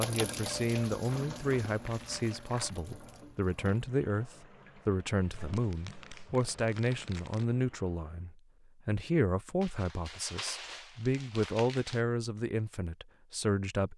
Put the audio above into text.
He had foreseen the only 3 hypotheses possible: the return to the Earth, the return to the Moon, or stagnation on the neutral line. And here a 4th hypothesis, big with all the terrors of the infinite, surged up